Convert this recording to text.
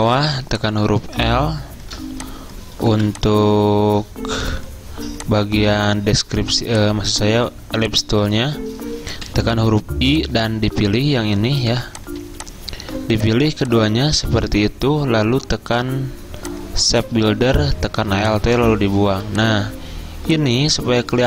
bawah, tekan huruf L. Untuk bagian deskripsi, maksud saya ellipse toolnya, tekan huruf I dan dipilih yang ini ya. Dipilih keduanya seperti itu, lalu tekan shape builder, tekan Alt lalu dibuang. Nah, ini supaya kelihatan